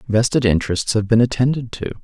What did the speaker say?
vested interests have been attended to.